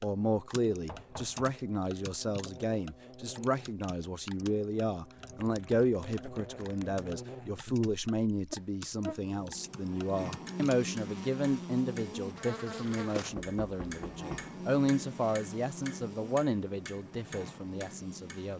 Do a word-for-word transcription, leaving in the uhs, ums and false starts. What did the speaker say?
or more clearly, just recognise yourselves again. Just recognise what you really are, and let go your hypocritical endeavours, your foolish mania to be something else than you are. The emotion of a given individual differs from the emotion of another individual, only insofar as the essence of the one individual differs from the essence of the other.